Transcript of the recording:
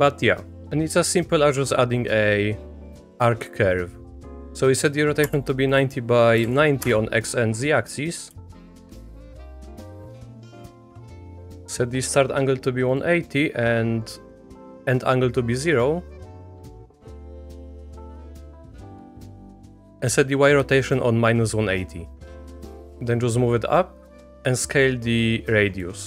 But yeah, and it's as simple as just adding a arc curve. So we set the rotation to be 90 by 90 on X and Z axis. Set the start angle to be 180 and end angle to be 0. And set the Y rotation on -180. Then just move it up and scale the radius.